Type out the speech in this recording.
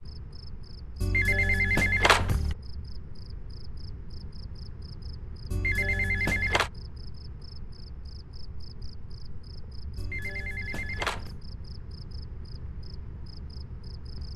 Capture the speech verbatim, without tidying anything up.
(no speech)